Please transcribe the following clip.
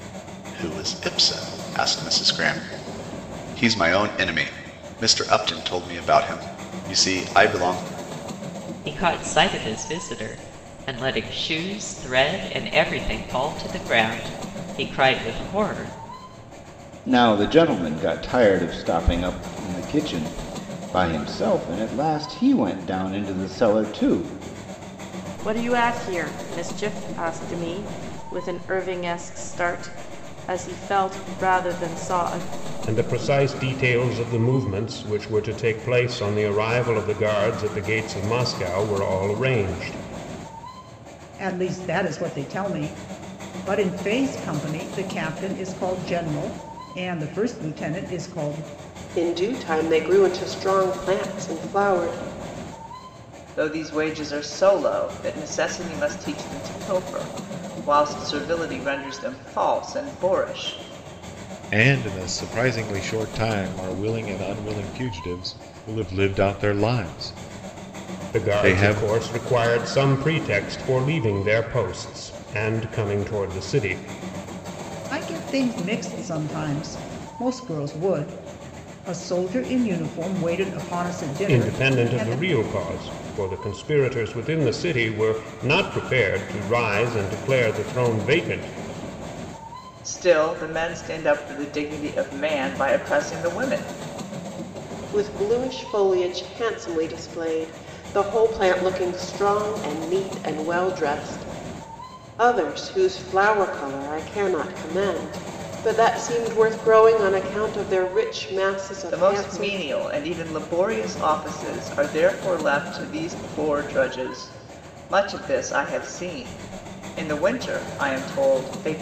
"Who is Ipsa?" asked Mrs. Graham. "He's my own enemy. Mr. Upton told me about him. You see, I belong—" He caught sight of his visitor, and letting shoes, thread, and everything fall to the ground, he cried with horror, "Now the gentleman got tired of stopping up in the kitchen by himself, and at last he went down into the cellar too." "What are you at here, mischief?" asked Demi, with an Irving-esque start, as he felt rather than saw and the precise details of the movements which were to take place on the arrival of the guards at the gates of Moscow were all arranged. "At least that is what they tell me. But in Fay's company, the captain is called General, and the first lieutenant is called—" "In due time they grew into strong plants and flowered. Though these wages are so low that necessity must teach them to pilfer, whilst servility renders them false and boorish. And in a surprisingly short time our willing and unwilling fugitives will have lived out their lives. The guards, of course, required some pretext for leaving their posts and coming toward the city." "I get things mixed sometimes. Most girls would. A soldier in uniform waited upon us at dinner—" "Independent of the real cause, for the conspirators within the city were not prepared to rise and declare the throne vacant." "Still, the men stand up for the dignity of man by oppressing the women." "With bluish foliage handsomely displayed, the whole plant looking strong and neat and well-dressed. Others, whose flower color I cannot commend, but that seemed worth growing on account of their rich masses of handsome—" "The most menial and even laborious offices are therefore left to these poor drudges. Much of this I have seen. In the winter, I am told, they